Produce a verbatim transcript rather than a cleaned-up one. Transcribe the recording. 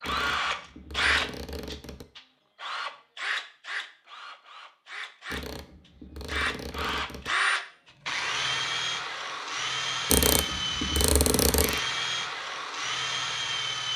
(no speech)